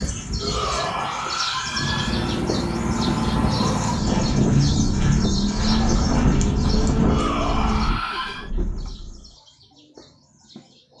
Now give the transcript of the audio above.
(no speech)